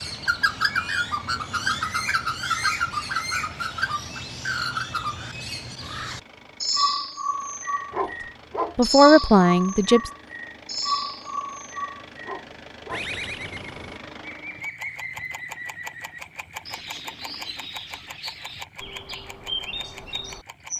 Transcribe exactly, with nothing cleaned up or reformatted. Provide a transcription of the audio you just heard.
Before replying, the gypsy